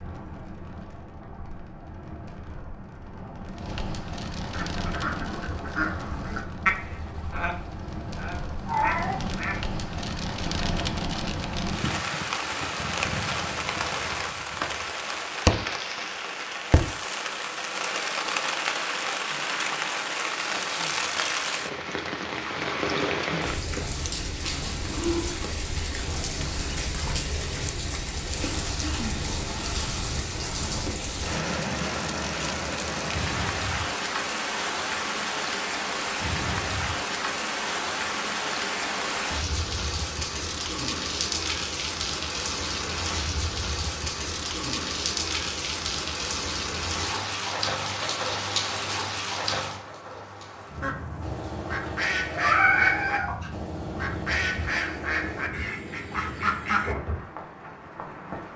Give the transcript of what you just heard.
(no speech)